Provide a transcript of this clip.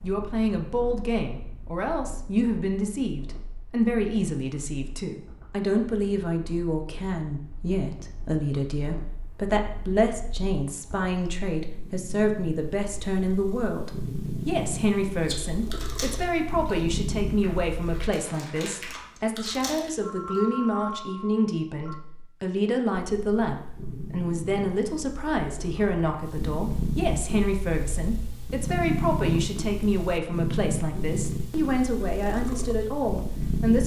You are playing a bold game, or else you have been deceived, and very easily deceived too. I don't believe I do or can yet, Alida dear, but that blessed Jane's spying trade has served me the best turn in the world. Yes, Henry Ferguson, it's very proper you should take me away from a place like this. As the shadows of the gloomy March evening deepened, Alida lighted the lamp, and was then a little surprised to hear a knock at the door. Yes, Henry Ferguson, it's very proper you should take me away from a place like this. You went away, I understood it all, and this